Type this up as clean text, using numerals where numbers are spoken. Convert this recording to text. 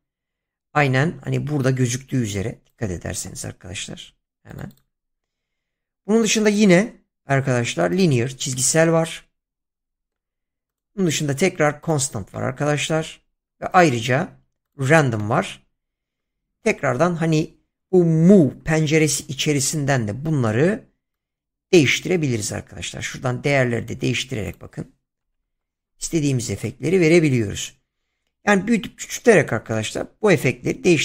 Aynen hani burada gözüktüğü üzere dikkat ederseniz arkadaşlar hemen. Bunun dışında yine arkadaşlar linear çizgisel var. Bunun dışında tekrar constant var arkadaşlar. Ve ayrıca random var. Tekrardan hani bu move penceresi içerisinden de bunları değiştirebiliriz arkadaşlar. Şuradan değerleri de değiştirerek bakın. İstediğimiz efektleri verebiliyoruz. Yani büyütüp küçülterek arkadaşlar bu efektleri değiştirebiliriz.